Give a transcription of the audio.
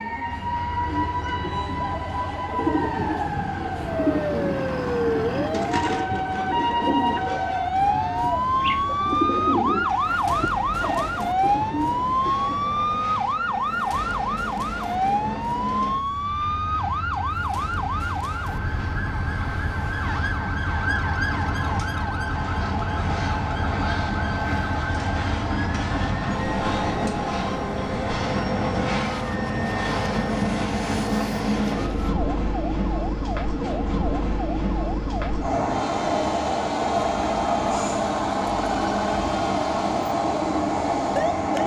(no speech)